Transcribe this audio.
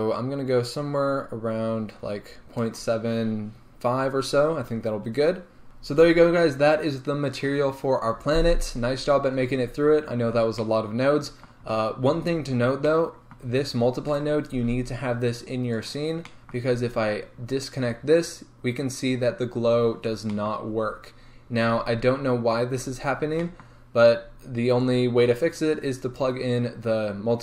So I'm gonna go somewhere around like 0.75 or so. I think that'll be good. So there you go, guys. That is the material for our planet. Nice job at making it through it. I know that was a lot of nodes. One thing to note though, this multiply node, you need to have this in your scene, because if I disconnect this, we can see that the glow does not work. Now, I don't know why this is happening, but the only way to fix it is to plug in the